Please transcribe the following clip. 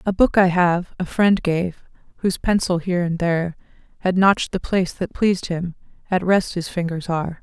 A book I have, a friend gave, whose pencil here and there had notched the place that pleased him, at rest his fingers are.